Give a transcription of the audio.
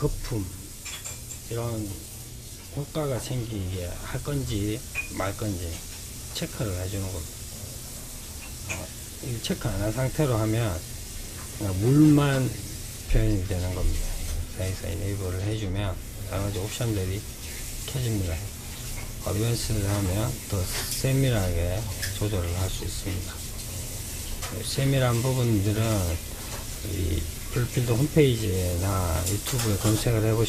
거품 이런 효과가 생기게 할 건지 말 건지 체크를 해주는 겁니다. 이 체크 안 한 상태로 하면 물만 표현이 되는 겁니다. 여기서 이네이블을 해주면 나머지 옵션들이 켜집니다. 어드밴스를 하면 더 세밀하게 조절을 할 수 있습니다. 세밀한 부분들은 이 블루필드 홈페이지나 유튜브에 검색을 해보시면